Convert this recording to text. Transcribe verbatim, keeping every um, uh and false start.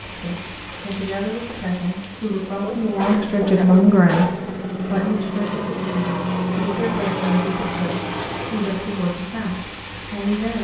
Take it out of the pattern. Follow the line, stretch it along grass. Slightly stretch it. Keep it right down to the foot. See what you work it out. And then